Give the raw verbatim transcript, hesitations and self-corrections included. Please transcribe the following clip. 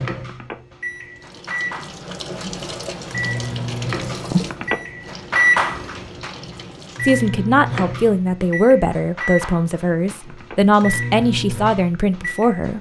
Susan could not help feeling that they were better, those poems of hers, than almost any she saw there in print before her.